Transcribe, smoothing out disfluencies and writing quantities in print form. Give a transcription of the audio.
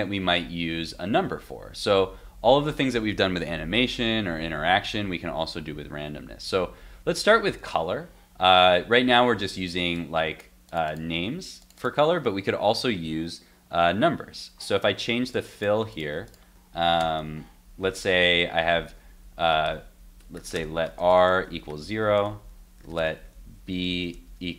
that we might use a number for. So all of the things that we've done with animation or interaction, we can also do with randomness. So let's start with color. Right now we're just using like names for color, but we could also use numbers. So if I change the fill here, let's say I have, let's say let R equal 0, let B